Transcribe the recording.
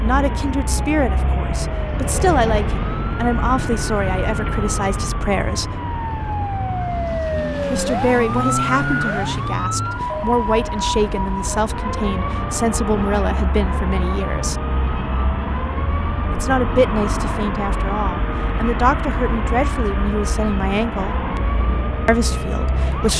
Not a kindred spirit, of course, but still I like him, and I'm awfully sorry I ever criticized his prayers. Mr. Barry, what has happened to her, she gasped, more white and shaken than the self-contained, sensible Marilla had been for many years. It's not a bit nice to faint after all, and the doctor hurt me dreadfully when he was setting my ankle. Harvest Field was